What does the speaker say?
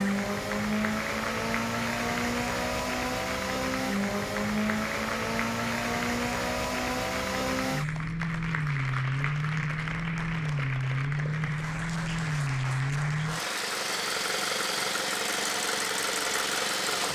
(no speech)